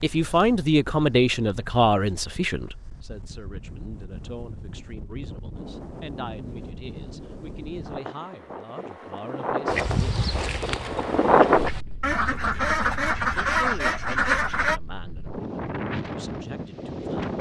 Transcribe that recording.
"If you find the accommodation of the car insufficient," said Sir Richmond in a tone of extreme reasonableness, "and I admit it is, we can easily hire a larger car in a place like this." A man and a woman were subjected to that.